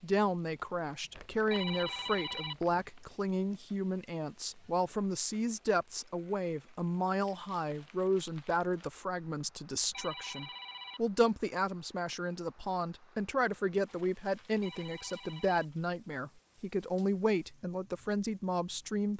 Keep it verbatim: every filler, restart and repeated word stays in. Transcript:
Down they crashed, carrying their freight of black, clinging human ants, while from the sea's depths a wave, a mile high, rose and battered the fragments to destruction. We'll dump the Atom Smasher into the pond, and try to forget that we've had anything except a bad nightmare. He could only wait and let the frenzied mob stream